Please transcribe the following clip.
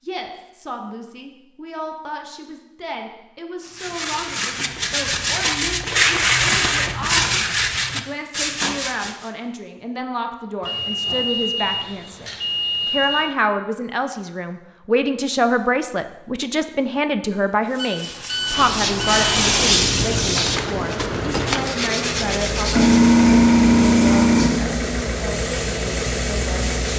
"Yes," sobbed Lucy. "We all thought she was dead. It was so long ago she spoke. Or maybe she opened her eyes." He glanced hastily around on entering, and then locked the door, and stood with his back against it. Caroline Howard was in Elsie's room, waiting to show her bracelet, which had just been handed to her by her maid, Pomp having brought it from the city lately on the floor. "Isn't that a nice letter, Papa?" Elsie said,